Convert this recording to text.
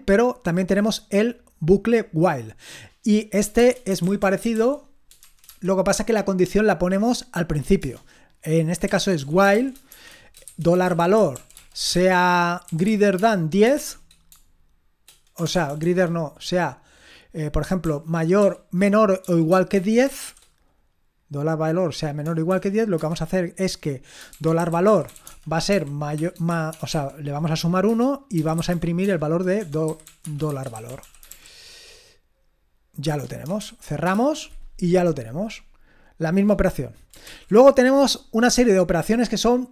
pero también tenemos el bucle while. Y este es muy parecido, lo que pasa es que la condición la ponemos al principio. En este caso es while $valor sea greater than 10, o sea, greater no, sea, por ejemplo, menor o igual que 10, $valor sea menor o igual que 10, lo que vamos a hacer es que $valor va a ser mayor, o sea, le vamos a sumar 1 y vamos a imprimir el valor de $valor. Ya lo tenemos, cerramos y ya lo tenemos. La misma operación. Luego tenemos una serie de operaciones que son